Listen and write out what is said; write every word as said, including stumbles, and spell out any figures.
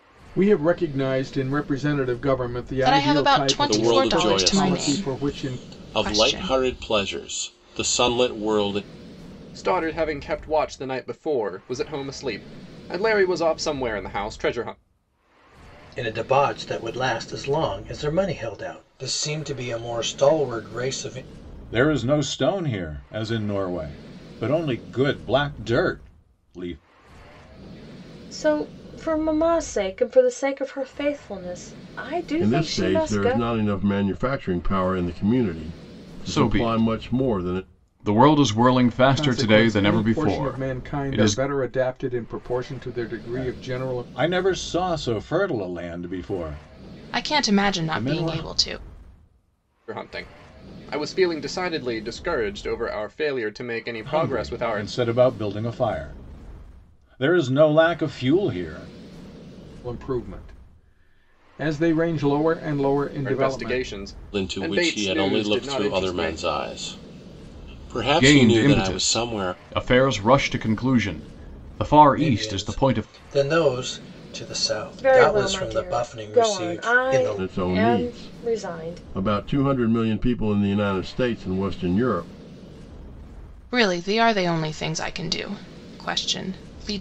We have recognized in representative government the that ideal I have about twenty-four dollars to my name. For which in of Question. light-hearted pleasures, the sunlit world. Stoddard, having kept watch the night before, was at home asleep, and Larry was off somewhere in the house treasure hunt. In a debauch that would last as long as their money held out. This seemed to be a more stalwart race of... There is no stone here, as in Norway, but only good black dirt. Leaf. So, for Mama's sake and for the sake of her faithfulness, I do in think she stage, must go. In this stage, there is not enough manufacturing power in the community to so supply much more than it... The world is whirling faster today than ever before. Portion of mankind it are is better adapted in proportion to their degree of general... I never saw so fertile a land before. I can't imagine not being able to. Hunting. I was feeling decidedly discouraged over our failure to make any progress Hungry, with our... and set about building a fire. There is no lack of fuel here. Improvement. As they range lower and lower in investigations, into which he had only looked through other men's eyes. Perhaps he knew impetus. that I was somewhere. Affairs rushed to conclusion. The Far Maybe East is the point of... Then those to the south, Very doubtless well, from dear. the buffeting Go received on. in the... its own am needs. Resigned. About two hundred million people in the United States and Western Europe. Really, they are the only things I can do. Question.